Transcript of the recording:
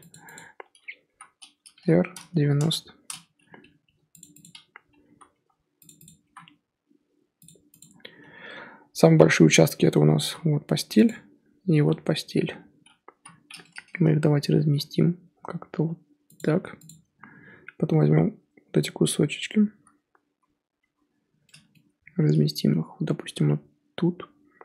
R90. Самые большие участки это у нас вот постель и вот постель. Мы их давайте разместим как-то вот так. Потом возьмем вот эти кусочки. Разместим их, допустим, вот тут.